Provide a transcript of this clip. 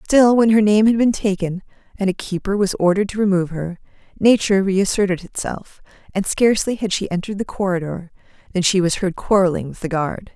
Still, when her name had been taken, and a keeper was ordered to remove her, nature reasserted itself, and scarcely had she entered the corridor than she was heard quarreling with the guard.